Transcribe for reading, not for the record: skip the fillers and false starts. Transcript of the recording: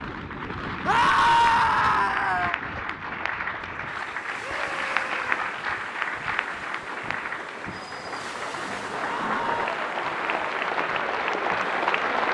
(no speech)